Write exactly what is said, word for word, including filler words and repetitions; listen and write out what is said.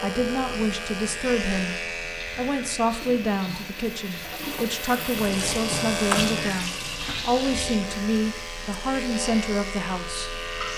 I did not wish to disturb him. I went softly down to the kitchen, which, tucked away so snugly underground, always seemed to me the heart and center of the house.